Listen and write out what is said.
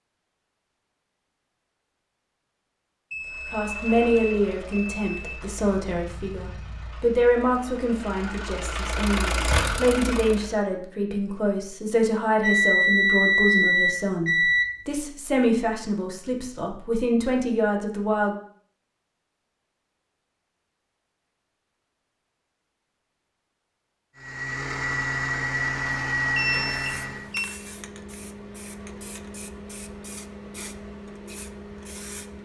Cast many a leer of contempt at the solitary figure, but their remarks were confined to jesters only. Lady Devine shuddered, creeping close, as though to hide herself in the broad bosom of her son. This semi-fashionable slip-slop, within 20 yards of the wild